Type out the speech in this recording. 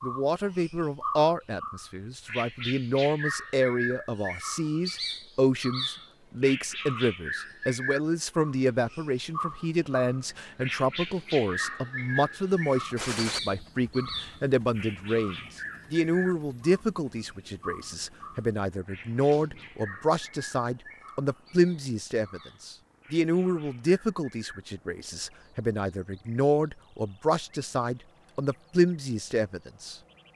The water vapor of our atmosphere is derived from the enormous area of our seas, oceans, lakes, and rivers, as well as from the evaporation from heated lands and tropical forests of much of the moisture produced by frequent and abundant rains. The innumerable difficulties which it raises have been either ignored or brushed aside on the flimsiest evidence. The innumerable difficulties which it raises have been either ignored or brushed aside on the flimsiest evidence.